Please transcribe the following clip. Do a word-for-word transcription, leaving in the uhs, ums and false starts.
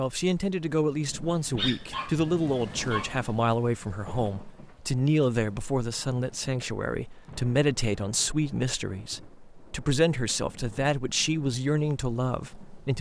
she intended to go at least once a week to the little old church half a mile away from her home, to kneel there before the sunlit sanctuary, to meditate on sweet mysteries, to present herself to that which she was yearning to love,